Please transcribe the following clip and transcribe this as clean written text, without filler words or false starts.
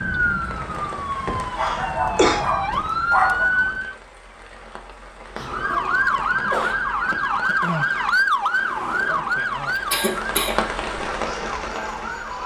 (no speech)